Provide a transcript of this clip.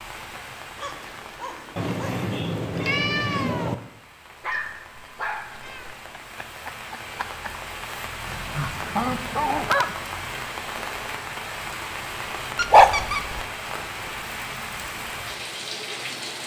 (no speech)